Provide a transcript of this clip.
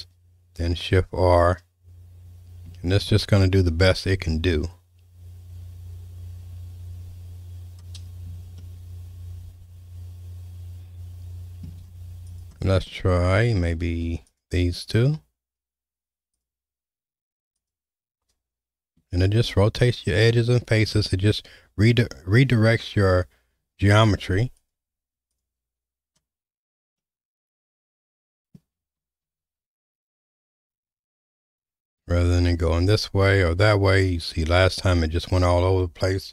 then Shift R, and it's just going to do the best it can do. Let's try maybe these two. And it just rotates your edges and faces. It just redirects your geometry. Rather than it going this way or that way. You see last time it just went all over the place.